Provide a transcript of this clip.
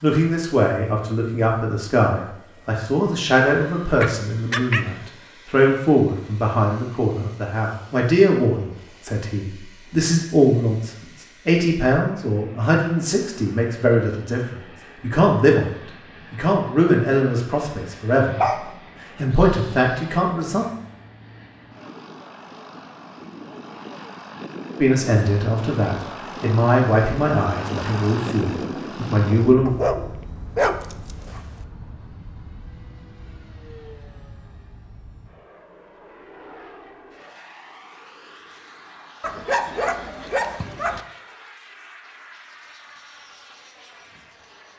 Looking this way, after looking up at the sky, I saw the shadow of a person in the moonlight, thrown forward from behind the corner of the house. "My dear Warden," said he, "this is all nonsense. £80 or 160 makes very little difference. You can't live on it. You can't ruin Eleanor's prospects forever. In point of fact, you can't resign." Venus ended, after that, in my wiping my eyes like an old fool with my new woolen...